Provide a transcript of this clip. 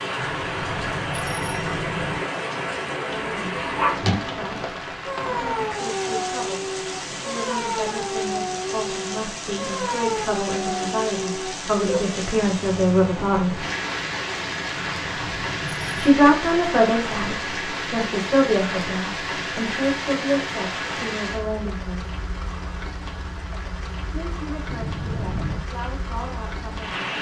Over the disappearance of their rubber bottle. She dropped on the further side, just as Sylvia had done, and showed Sylvia's steps towards the landing place. Miss Tina tried to do that, but flowers fall out from her